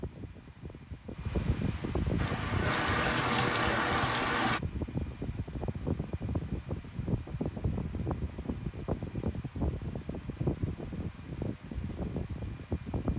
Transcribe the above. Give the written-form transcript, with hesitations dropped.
(no speech)